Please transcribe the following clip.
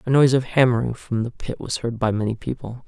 A noise of hammering from the pit was heard by many people.